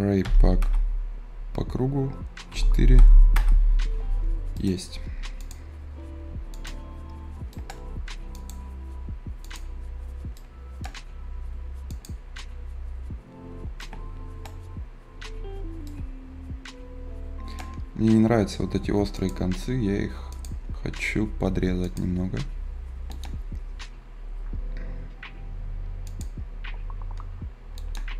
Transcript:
Array по кругу 4. Есть. Мне не нравятся вот эти острые концы, я их хочу подрезать немного.